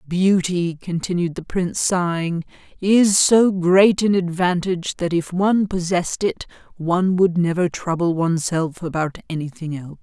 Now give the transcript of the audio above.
"Beauty," continued the prince, sighing, "is so great an advantage that if one possessed it, one would never trouble oneself about anything else."